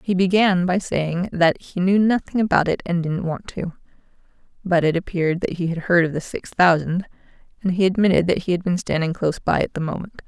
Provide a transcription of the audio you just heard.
He began by saying that he knew nothing about it and didn't want to. But it appeared that he had heard of the 6,000, and he admitted that he had been standing close by at the moment.